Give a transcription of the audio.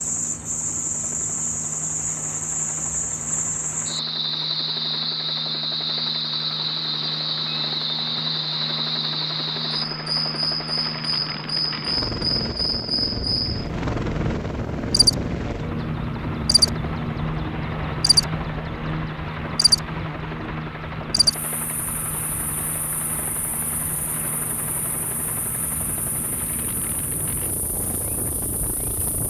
(no speech)